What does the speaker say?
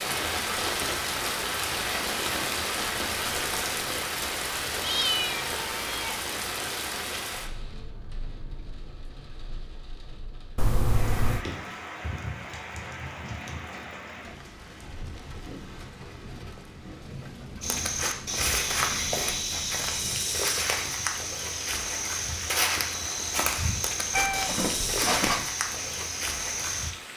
(no speech)